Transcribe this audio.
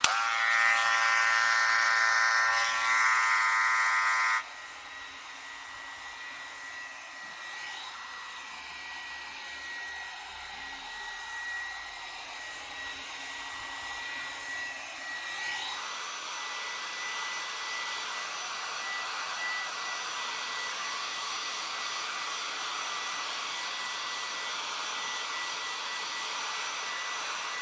(no speech)